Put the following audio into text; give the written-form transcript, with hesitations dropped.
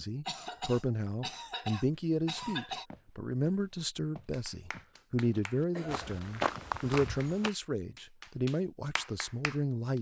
Torpenhow, and Binkie at his feet, but remembered to stir Bessie, who needed very little stirring, into a tremendous rage, that he might watch the smouldering light